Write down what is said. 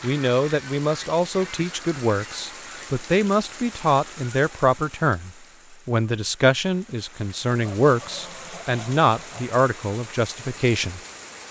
We know that we must also teach good works, but they must be taught in their proper turn, when the discussion is concerning works and not the article of justification.